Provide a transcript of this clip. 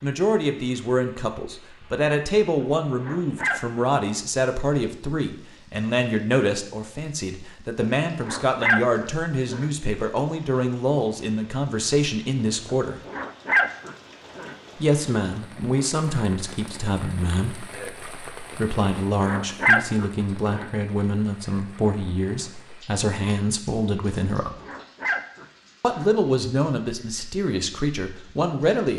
The majority of these were in couples, but at a table one removed from Roddy's sat a party of 3, and Lanyard noticed, or fancied, that the man from Scotland Yard turned his newspaper only during lulls in the conversation in this quarter. "Yes, ma'am, we sometimes keeps tavern, ma'am," replied a large, greasy-looking black-haired woman of some 40 years, as her hands folded within her. What little was known of this mysterious creature, one readily